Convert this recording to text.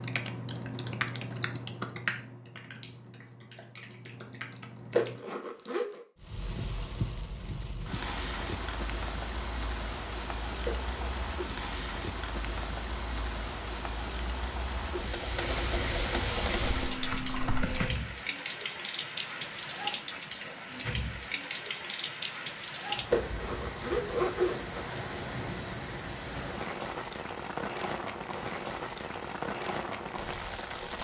(no speech)